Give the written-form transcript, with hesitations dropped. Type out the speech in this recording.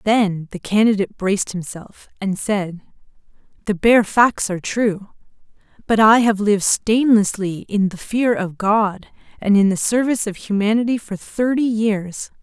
Then the candidate braced himself and said, "The bare facts are true, but I have lived stainlessly in the fear of God and in the service of humanity for 30 years.